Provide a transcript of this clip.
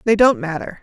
They don't matter.